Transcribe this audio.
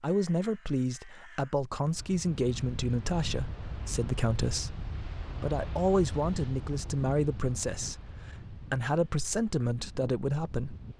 "I was never pleased at Bolkonsky's engagement to Natasha," said the Countess. "But I always wanted Nicholas to marry the princess, and had a presentiment that it would happen.